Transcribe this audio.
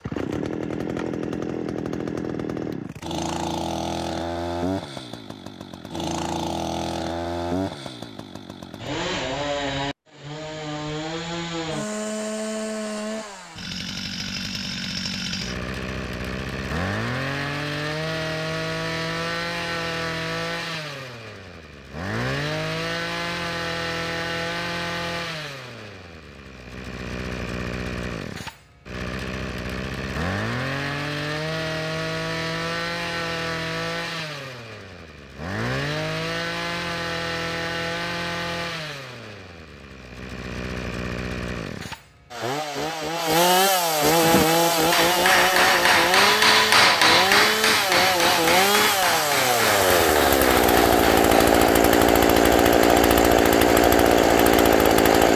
(no speech)